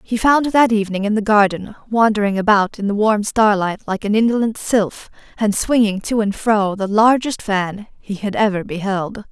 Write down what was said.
He found that evening in the garden, wandering about in the warm starlight like an indolent sylph, and swinging to and fro the largest fan he had ever beheld.